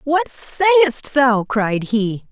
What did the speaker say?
"What sayest thou?" cried he.